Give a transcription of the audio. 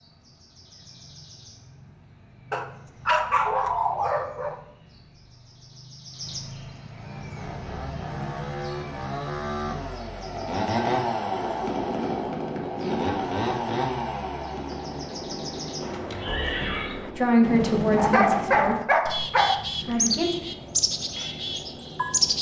drawing her towards him as he spoke. Now begin.